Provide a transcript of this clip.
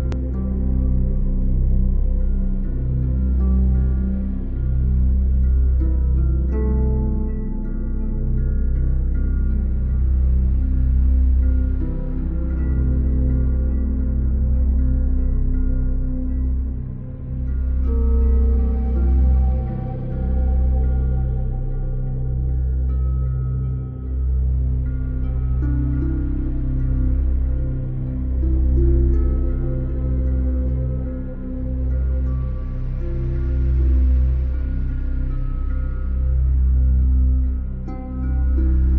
(no speech)